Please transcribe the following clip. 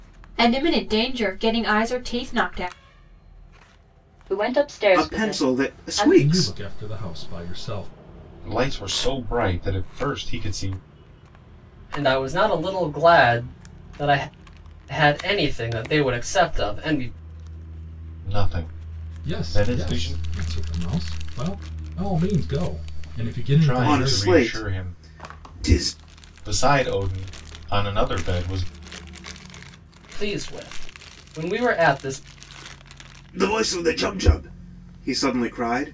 and imminent danger of getting eyes or teeth knocked out. We went upstairs. A pencil that squeaks. You look after the house by yourself. The lights were so bright that at first he could see. And I was not a little glad that I had anything that they would accept of, and we... Nothing. Yes, that is vision. Answered the mouse. Well, by all means, go. And if you get trying to reassure him. Beside Odin, on another bed, was... Pleased with. When we were at this... The voice of the Jub Jub! He suddenly cried.